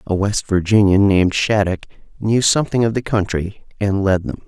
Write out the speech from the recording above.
A West Virginian named Shattuck knew something of the country and led them.